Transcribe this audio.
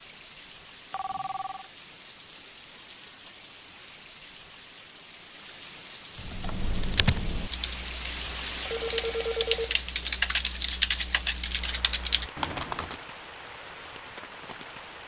(no speech)